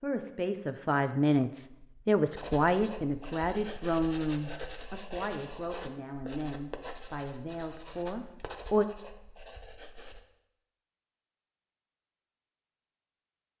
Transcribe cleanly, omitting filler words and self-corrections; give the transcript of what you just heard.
For a space of 5 minutes, there was quiet in the crowded throne room, a quiet broken now and then by a veiled cough or